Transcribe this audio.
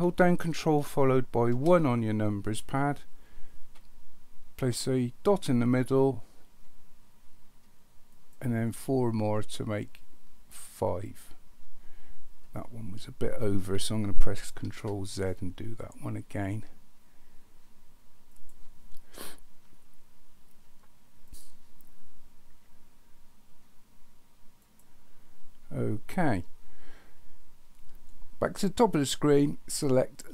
Hold down Control followed by 1 on your numbers pad. Place a dot in the middle and then 4 more to make 5. That one was a bit over, so I'm going to press Control Z and do that one again. Okay. Back to the top of the screen, select